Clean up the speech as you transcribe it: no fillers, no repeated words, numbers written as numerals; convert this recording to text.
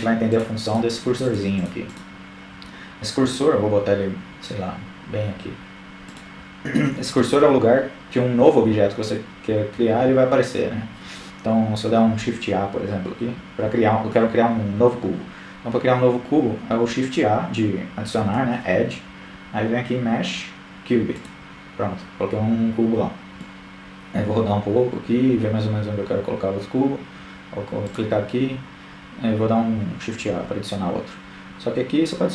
vai entender a função desse cursorzinho aqui. Esse cursor, eu vou botar ele, sei lá, bem aqui. Esse cursor é o lugar que um novo objeto que você quer criar, ele vai aparecer, né? Então, se eu der um Shift A, por exemplo, aqui, eu quero criar um novo cubo. Então, para criar um novo cubo, é o Shift A de adicionar, né? Add. Aí vem aqui Mesh Cube. Pronto, coloquei um cubo lá. Aí vou rodar um pouco aqui, ver mais ou menos onde eu quero colocar o outro cubo. Vou clicar aqui, aí vou dar um Shift A para adicionar outro. Só que aqui você pode